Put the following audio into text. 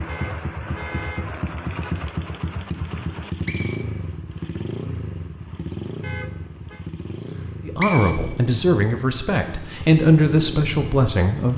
honorable and deserving of respect, and under the special blessing of